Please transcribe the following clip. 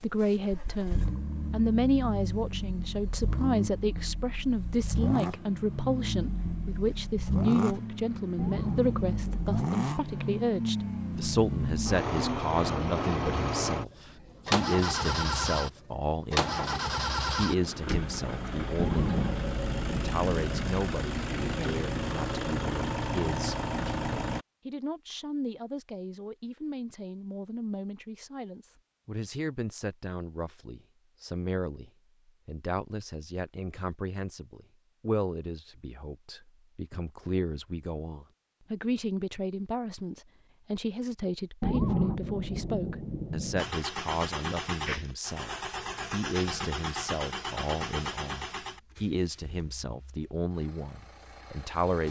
The grey head turned, and the many eyes watching showed surprise at the expression of dislike and repulsion with which this New York gentleman met the request thus emphatically urged. "The Sultan has set his cause on nothing but himself. He is to himself all in all. He is to himself the only one. He tolerates nobody who would dare not to be one of his people." He did not shun the other's gaze or even maintain more than a momentary silence. "What has here been set down roughly, summarily, and doubtless as yet incomprehensibly, will, it is to be hoped, become clear as we go on." Her greeting betrayed embarrassment, and she hesitated painfully before she spoke. "Has set his cause on nothing but himself. He is to himself all in all. He is to himself the only one, and tolerates